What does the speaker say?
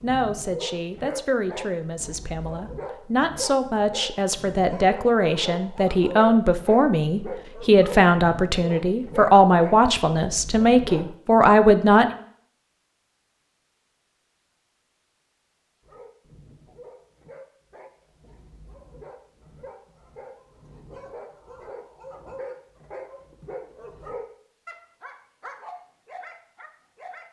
"No," said she, "that's very true, Mrs. Pamela. Not so much as for that declaration that he owned before me he had found opportunity, for all my watchfulness, to make you, for I would not